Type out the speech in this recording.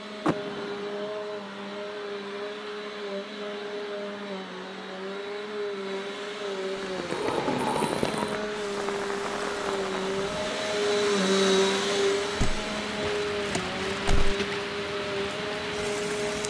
(no speech)